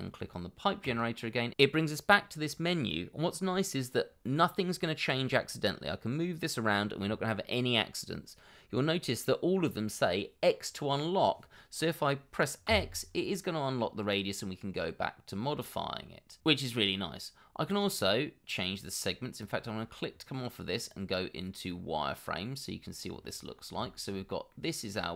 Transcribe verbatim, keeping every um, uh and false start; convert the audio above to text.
and click on the pipe generator again, it brings us back to this menu. And what's nice is that nothing's going to change accidentally. I can move this around and we're not going to have any accidents. You'll notice that all of them say X to unlock. So if I press X, it is going to unlock the radius and we can go back to modifying it, which is really nice. I can also change the segments. In fact, I'm going to click to come off of this and go into wireframe so you can see what this looks like. So we've got, this is our